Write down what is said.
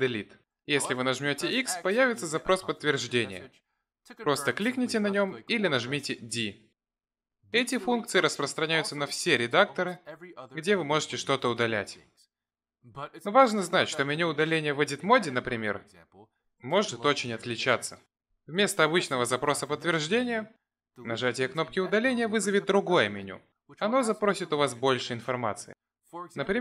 Delete. Если вы нажмете X, появится запрос подтверждения. Просто кликните на нем или нажмите D. Эти функции распространяются на все редакторы, где вы можете что-то удалять. Но важно знать, что меню удаления в Edit моде, например, может очень отличаться. Вместо обычного запроса подтверждения, нажатие кнопки удаления вызовет другое меню. Оно запросит у вас больше информации. Например,